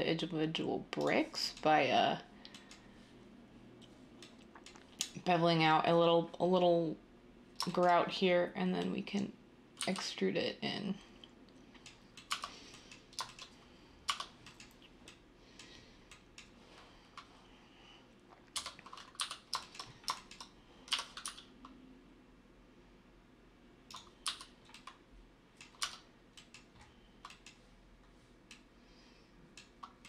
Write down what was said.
individual bricks by beveling out a little grout here, and then we can extrude it in.